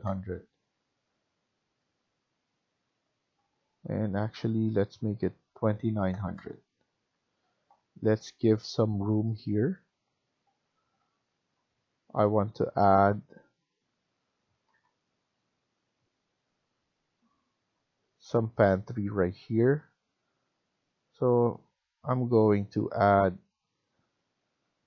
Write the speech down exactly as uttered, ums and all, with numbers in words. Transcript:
one hundred. And actually, let's make it twenty-nine hundred. Let's give some room here. I want to add some pantry right here. So I'm going to add